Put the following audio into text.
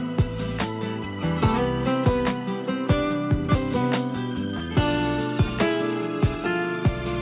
(no speech)